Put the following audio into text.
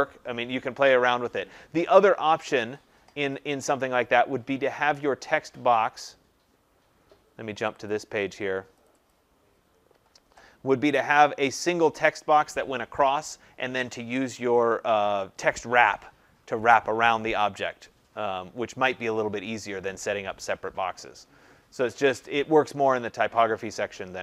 I mean, you can play around with it. The other option in something like that would be to have your text box, let me jump to this page here, would be to have a single text box that went across and then to use your text wrap to wrap around the object, which might be a little bit easier than setting up separate boxes. So it's just, it works more in the typography section than